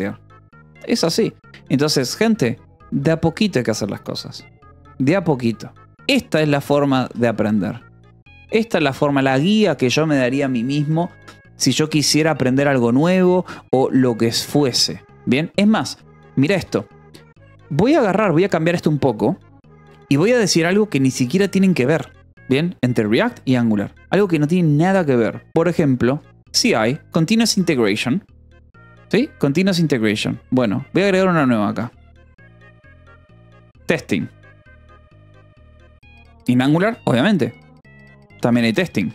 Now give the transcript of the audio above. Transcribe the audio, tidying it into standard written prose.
Es así. Entonces, gente, de a poquito hay que hacer las cosas. De a poquito. Esta es la forma de aprender. Esta es la forma, la guía que yo me daría a mí mismo si yo quisiera aprender algo nuevo o lo que fuese. Bien, es más, mira esto. Voy a cambiar esto un poco y voy a decir algo que ni siquiera tienen que ver. Bien, entre React y Angular. Algo que no tiene nada que ver. Por ejemplo, CI, Continuous Integration. ¿Sí? Continuous Integration. Bueno, voy a agregar una nueva acá. Testing. En Angular, obviamente. También hay testing.